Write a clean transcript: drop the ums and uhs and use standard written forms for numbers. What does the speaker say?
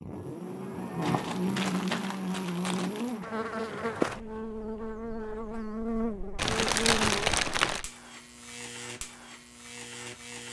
(no speech)